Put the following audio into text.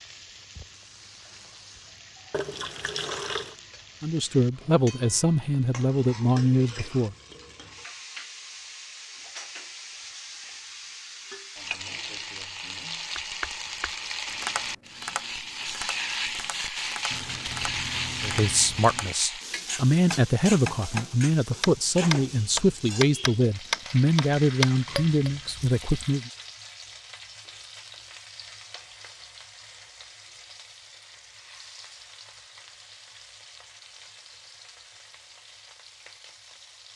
Understood, leveled as some hand had leveled it long years before. A smartness. A man at the head of the coffin, a man at the foot, suddenly and swiftly raised the lid. The men gathered round, craned their necks with a quick movement.